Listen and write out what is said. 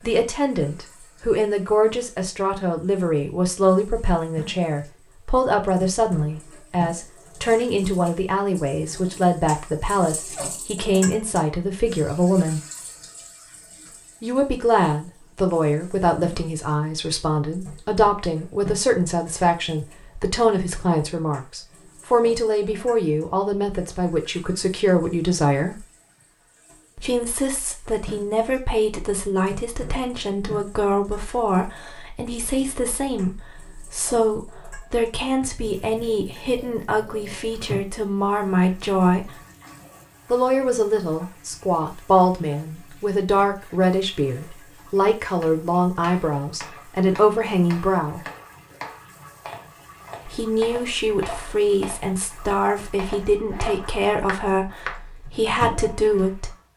The attendant, who in the gorgeous Estrato livery was slowly propelling the chair, pulled up rather suddenly, as, turning into one of the alleyways which led back to the palace, he came in sight of the figure of a woman. "You would be glad," the lawyer, without lifting his eyes, responded, adopting, with a certain satisfaction, the tone of his client's remarks, "for me to lay before you all the methods by which you could secure what you desire?" She insists that he never paid the slightest attention to a girl before, and he says the same, so there can't be any hidden ugly feature to mar my joy. The lawyer was a little, squat, bald man, with a dark, reddish beard, light-colored long eyebrows, and an overhanging brow. He knew she would freeze and starve if he didn't take care of her. He had to do it.